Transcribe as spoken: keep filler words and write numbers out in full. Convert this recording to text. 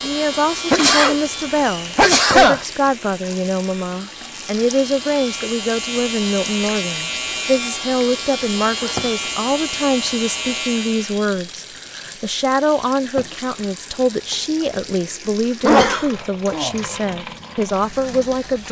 He has also consulted Mister Bell, Cedric's godfather, you know, Mama, and it is arranged that we go to live in Milton Northern. Missus Hale looked up in Margaret's face all the time she was speaking these words. The shadow on her countenance told that she, at least, believed in the truth of what she said. His offer was like a